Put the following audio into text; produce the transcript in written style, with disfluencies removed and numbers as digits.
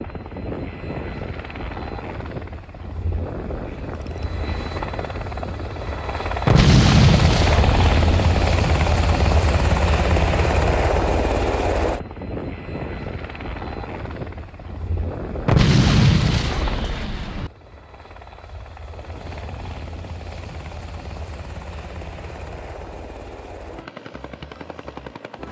(no speech)